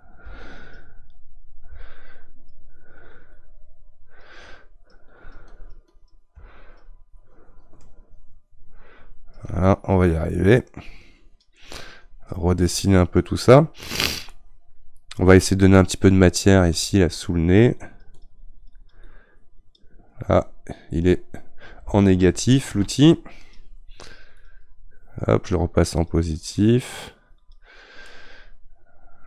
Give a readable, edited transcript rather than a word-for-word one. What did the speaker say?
Voilà, on va y arriver. Redessiner un peu tout ça. On va essayer de donner un petit peu de matière ici, là, sous le nez. Ah, il est en négatif, l'outil. Hop, je le repasse en positif.